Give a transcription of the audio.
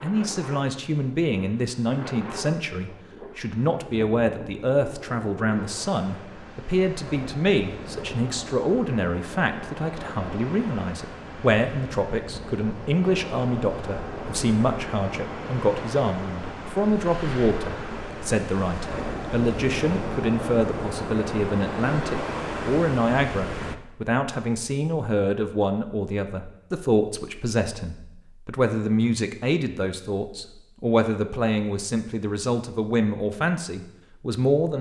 Any civilized human being in this 19th century should not be aware that the Earth travelled round the Sun appeared to be to me such an extraordinary fact that I could hardly realise it. Where in the tropics could an English army doctor have seen much hardship and got his arm wounded? From a drop of water, said the writer, a logician could infer the possibility of an Atlantic or a Niagara without having seen or heard of one or the other, the thoughts which possessed him. But whether the music aided those thoughts, or whether the playing was simply the result of a whim or fancy, was more than